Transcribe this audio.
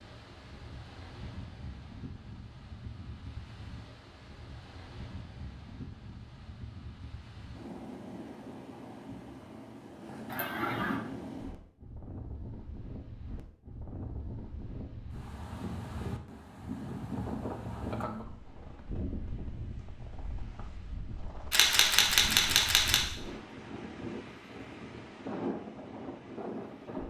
(no speech)